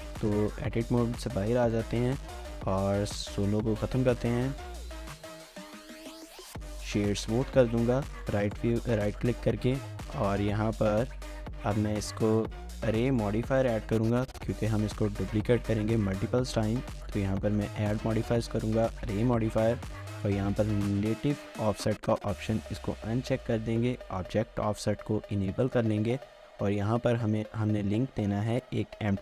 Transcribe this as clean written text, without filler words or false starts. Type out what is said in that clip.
तो edit mode से बाहर आ जाते हैं और सोलो को ख़त्म करते हैं। शेड स्मूथ कर दूंगा राइट क्लिक करके, और यहाँ पर अब मैं इसको अरे मॉडिफायर ऐड करूँगा क्योंकि हम इसको डुप्लीकेट करेंगे मल्टीपल्स टाइम। तो यहाँ पर मैं ऐड मॉडिफायर्स करूँगा, अरे मॉडिफायर, और यहाँ पर रिलेटिव ऑफसेट का ऑप्शन इसको अनचेक कर देंगे, ऑब्जेक्ट ऑफसेट को इनेबल कर लेंगे, और यहाँ पर हमने लिंक देना है एक